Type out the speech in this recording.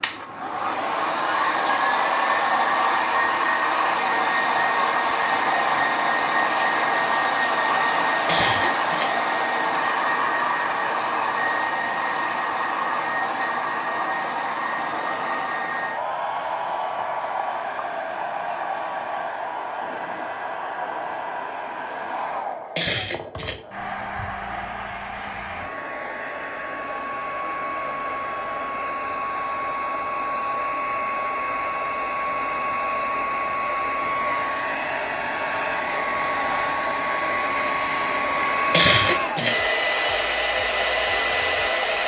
(no speech)